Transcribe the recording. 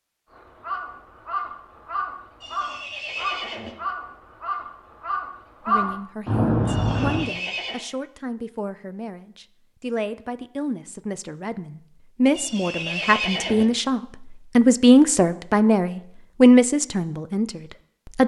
Wringing her hands. One day, a short time before her marriage, delayed by the illness of Mr. Redman, Miss Mortimer happened to be in the shop, and was being served by Mary when Mrs. Turnbull entered.